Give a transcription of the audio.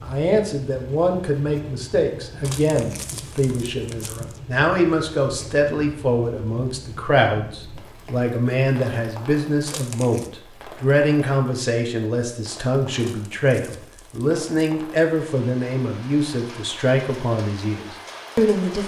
I answered that one could make mistakes. Again, Feversham interrupted. Now he must go steadily forward amongst the crowds, like a man that has business of moment, dreading conversation lest his tongue should betray him, listening ever for the name of Yusuf to strike upon his ears.